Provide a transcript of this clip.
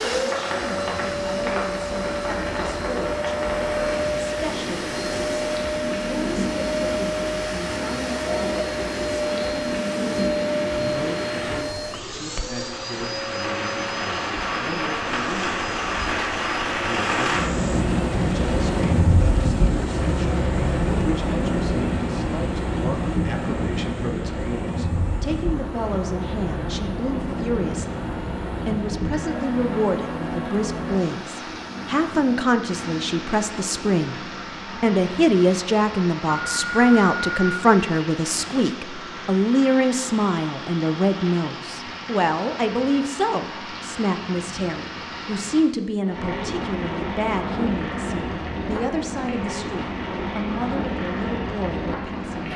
Taking the bellows in hand, she blew furiously, and was presently rewarded with a brisk blaze. Half unconsciously she pressed the spring, and a hideous jack-in-the-box sprang out to confront her with a squeak, a leering smile, and a red nose. "Well, I believe so," snapped Miss Terry, who seemed to be in a particularly bad humor this evening. The other side of the street, a mother and her little boy were passing.